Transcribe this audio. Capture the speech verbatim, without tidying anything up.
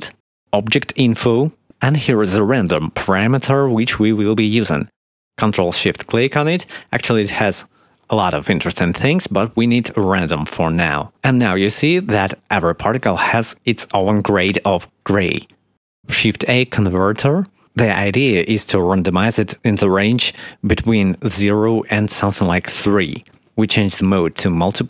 object, object info, and here is the random parameter which we will be using. Control Shift click on it. Actually, it has a lot of interesting things, but we need random for now. And now you see that every particle has its own grade of gray. Shift A converter. The idea is to randomize it in the range between zero and something like three. We change the mode to multi